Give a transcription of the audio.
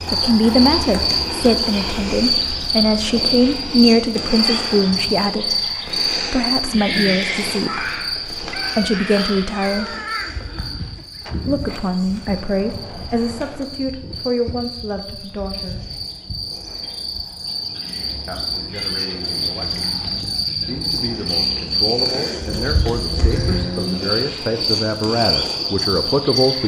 "What can be the matter?" said an attendant, and as she came near to the prince's room, she added, "Perhaps my ear is deceived." And she began to retire. "Look upon me, I pray, as a substitute for your once loved daughter." After generating these electrons seems to be the most controllable and therefore the safest of the various types of apparatus which are applicable to